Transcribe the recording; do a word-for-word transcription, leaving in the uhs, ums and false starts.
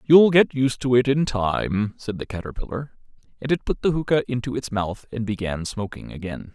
"You'll get used to it in time," said the caterpillar, and it put the hookah into its mouth and began smoking again.